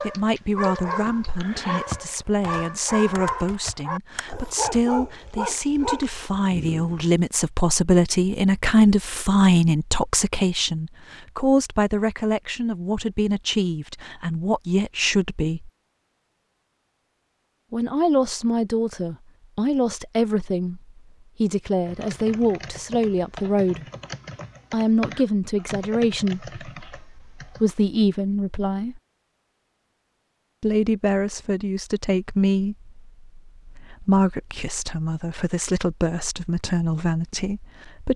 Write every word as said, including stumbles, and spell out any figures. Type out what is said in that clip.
It might be rather rampant in its display and savour of boasting, but still they seem to defy the old limits of possibility in a kind of fine intoxication, caused by the recollection of what had been achieved and what yet should be. "When I lost my daughter, I lost everything," he declared as they walked slowly up the road. "I am not given to exaggeration," was the even reply. "Lady Beresford used to take me." Margaret kissed her mother for this little burst of maternal vanity, but